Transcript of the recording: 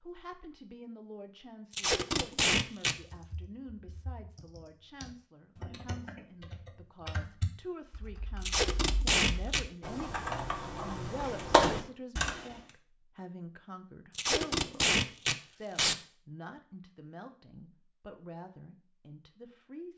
who happened to be in the Lord Chancellor's court that murky afternoon besides the Lord Chancellor, or counsel in the cause, 2 or 3 counsellors who were never in any cause, and Wellers, solicitors Beck, having conquered her world, fell not into the melting, but rather into the freezing.